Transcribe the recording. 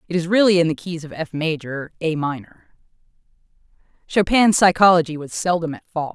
It is really in the keys of F major, A minor. Chopin's psychology was seldom at fault.